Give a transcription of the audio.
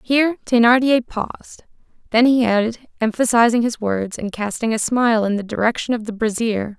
Here, Thénardier paused. Then he added, emphasizing his words and casting a smile in the direction of the brazier,